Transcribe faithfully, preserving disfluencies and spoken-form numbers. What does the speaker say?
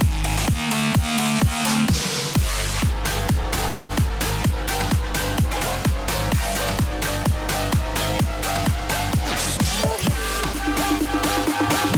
(no speech)